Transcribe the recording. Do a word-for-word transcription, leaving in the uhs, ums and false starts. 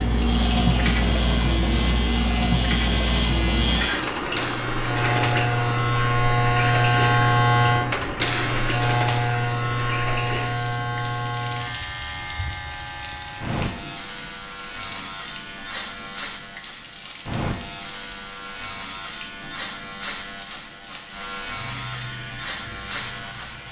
(no speech)